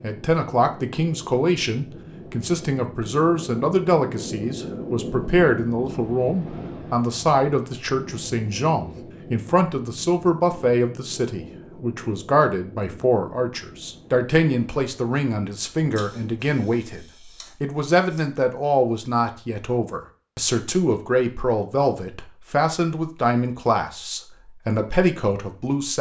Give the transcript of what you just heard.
At 10 o'clock, the king's collation, consisting of preserves and other delicacies, was prepared in the little room on the side of the church of St. Jean, in front of the silver buffet of the city, which was guarded by 4 archers. D'Artagnan placed the ring on his finger and again waited. It was evident that all was not yet over. A surtout of gray pearl velvet, fastened with diamond clasps, and a petticoat of blue